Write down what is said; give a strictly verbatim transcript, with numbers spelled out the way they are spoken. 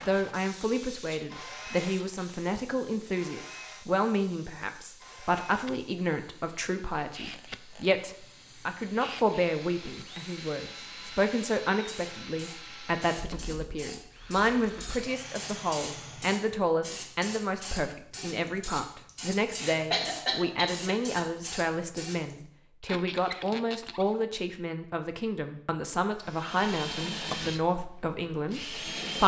though I am fully persuaded that he was some fanatical enthusiast, well-meaning perhaps, but utterly ignorant of true piety. Yet I could not forbear weeping at his words, spoken so unexpectedly at that particular period. Mine was the prettiest of the whole, and the tallest, and the most perfect in every part. The next day we added many others to our list of men, till we got almost all the chief men of the kingdom on the summit of a high mountain of the north of England,